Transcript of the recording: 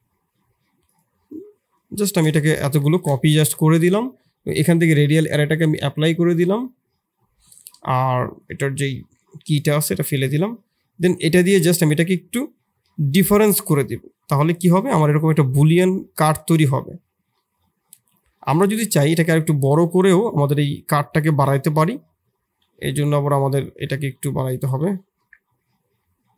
Just আমি এটাকে এতগুলো কপি জাস্ট করে দিলাম, এখান থেকে রেডিয়াল অ্যারেটাকে আমি অ্যাপ্লাই করে দিলাম, আর এটার যেই কিটা আছে এটা ফেলে দিলাম। দেন এটা দিয়ে জাস্ট আমি এটাকে একটু ডিফারেন্স করে দেব, তাহলে কি হবে আমার এরকম একটা বুলিয়ান কার্ড তৈরি হবে। আমরা যদি চাই এটাকে আর একটু বড় করেও আমাদের এই কার্ডটাকে বাড়াইতে পারি, এই জন্য আবার আমাদের এটাকে একটু বাড়াইতে হবে।